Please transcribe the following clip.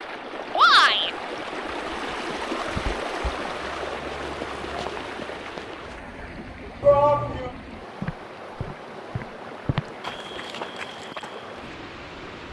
Why?